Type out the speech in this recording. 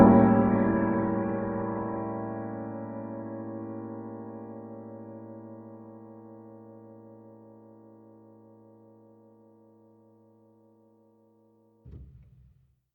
(no speech)